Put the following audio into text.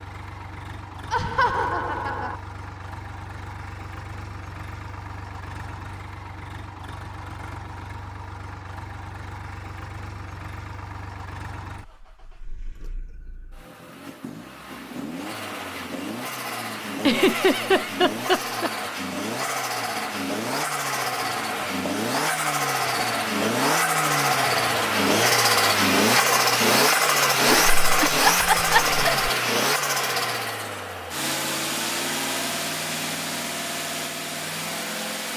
(no speech)